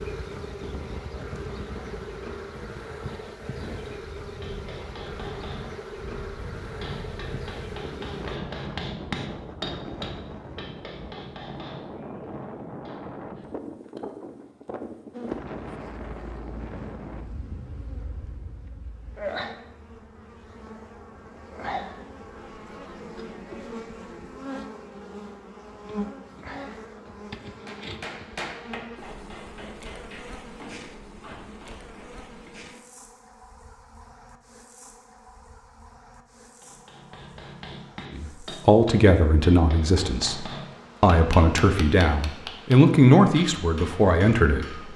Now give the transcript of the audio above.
Altogether into non-existence. High upon a turfy down, and looking northeastward before I entered it,